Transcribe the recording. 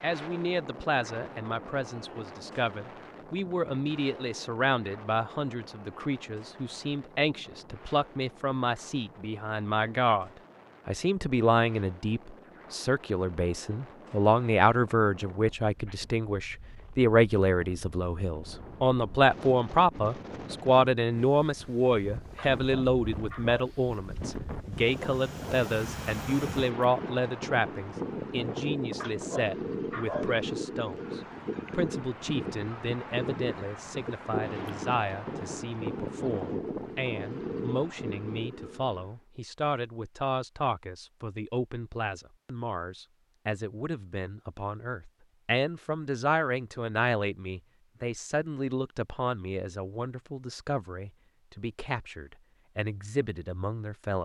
As we neared the plaza and my presence was discovered, we were immediately surrounded by hundreds of the creatures who seemed anxious to pluck me from my seat behind my guard. I seemed to be lying in a deep, circular basin, along the outer verge of which I could distinguish the irregularities of low hills. On the platform proper squatted an enormous warrior heavily loaded with metal ornaments, gay-colored feathers, and beautifully wrought leather trappings, ingeniously set with precious stones. The principal chieftain then evidently signified a desire to see me perform, and, motioning me to follow, he started with Tars Tarkas for the open plaza, Mars, as it would have been upon Earth. And from desiring to annihilate me, they suddenly looked upon me as a wonderful discovery to be captured and exhibited among their fellows.